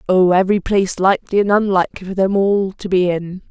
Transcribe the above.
Oh, every place likely and unlikely for them all to be in.